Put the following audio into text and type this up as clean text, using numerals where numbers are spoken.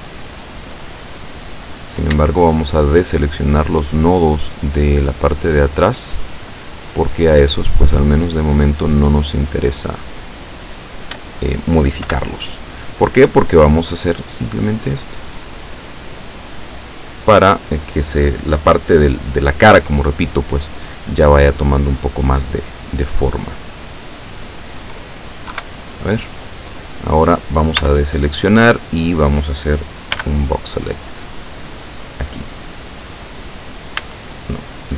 Sin embargo, vamos a deseleccionar los nodos de la parte de atrás, porque a esos pues al menos de momento no nos interesa modificarlos. ¿Por qué? Porque vamos a hacer simplemente esto para que la parte de la cara, como repito, pues ya vaya tomando un poco más de forma. A ver, ahora vamos a deseleccionar y vamos a hacer un box select aquí.